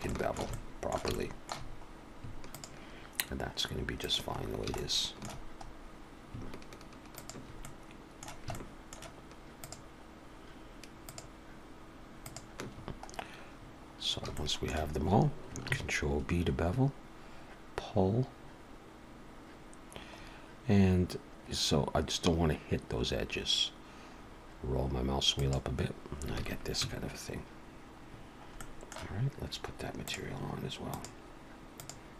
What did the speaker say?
can bevel properly. And that's going to be just fine the way it is. So once we have them all, Control B to bevel, pull, and so I just don't want to hit those edges. Roll my mouse wheel up a bit, and I get this kind of a thing. All right, let's put that material on as well.